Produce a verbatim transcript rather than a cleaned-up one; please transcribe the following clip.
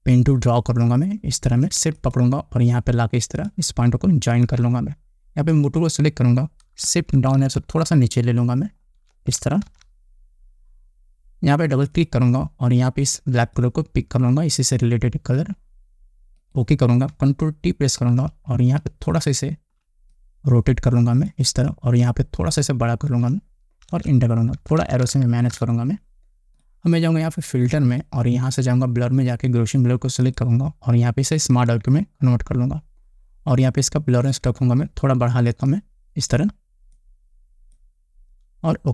Pen tool draw कर लूँगा मैं, इस तरह मैं शिफ्ट पकड़ूंगा और यहाँ पे लाके इस तरह इस पॉइंट को ज्वाइन कर लूँगा मैं। यहाँ पे मोटो को सिलेक्ट करूँगा, शिफ्ट डाउन है तो थोड़ा सा नीचे ले लूँगा मैं इस तरह। यहाँ पे डबल क्लिक करूँगा और यहाँ पे इस ब्लैक कलर को पिक कर लूँगा, इसी से रिलेटेड कलर ओके करूँगा, कंट्रोल टी प्रेस करूँगा और यहाँ पे थोड़ा सा इसे रोटेट कर लूँगा मैं इस तरह और यहाँ पे थोड़ा सा इसे बड़ा कर लूँगा मैं और इंटर करूँगा। थोड़ा एरो से मैं मैनेज करूँगा मैं। अब मैं जाऊँगा यहाँ पे फिल्टर में और यहाँ से जाऊँगा ब्लर में, जाके गॉसियन ब्लर को सिलेक्ट करूँगा और यहाँ पे इसे स्मार्ट डार्क में कन्वर्ट कर लूँगा और यहाँ पे इसका ब्लरेंस रखूँगा मैं, थोड़ा बढ़ा लेता हूँ मैं इस तरह और